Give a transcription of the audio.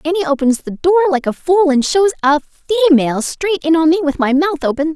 Annie opens the door like a fool and shows a female straight in on me with my mouth open.